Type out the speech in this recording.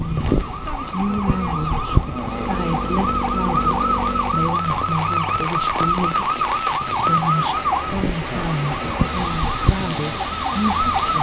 New language. Sky is less clouded. No one smuggled for which to live. Strange, foreign times, sky clouded. New picture.